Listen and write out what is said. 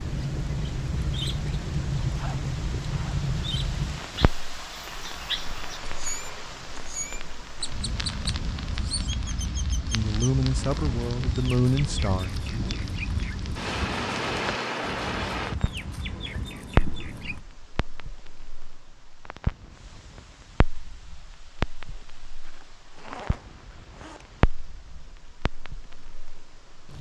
In the luminous upper world of the moon and stars,